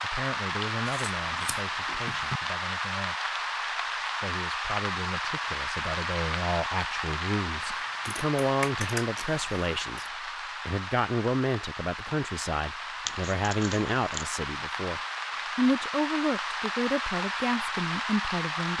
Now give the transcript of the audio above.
Apparently, there was another man who placed his patience above anything else, though he was probably meticulous about obeying all actual rules. He'd come along to handle press relations, and had gotten romantic about the countryside, never having been out of a city before. And which overlooked the greater part of Gascony and part of Vendée.